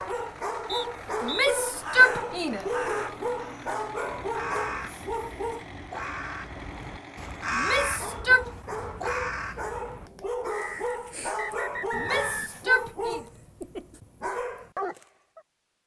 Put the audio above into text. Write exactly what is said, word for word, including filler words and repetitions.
Mister Penis. Mister Mister Penis.